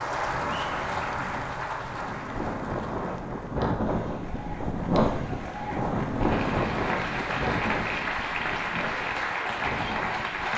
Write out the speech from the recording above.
(no speech)